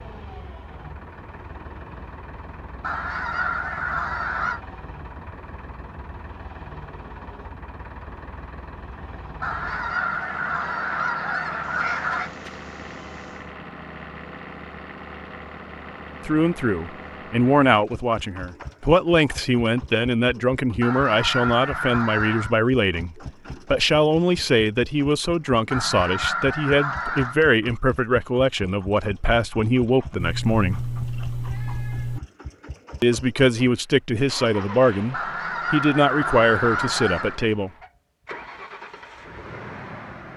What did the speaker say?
Through and through, and worn out with watching her. To what lengths he went then in that drunken humor I shall not offend my readers by relating, but shall only say that he was so drunk and sottish that he had a very imperfect recollection of what had passed when he awoke the next morning. It is because he would stick to his side of the bargain. He did not require her to sit up at table.